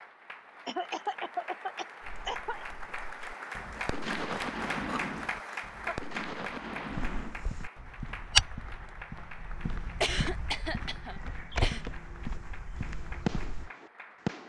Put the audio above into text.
(no speech)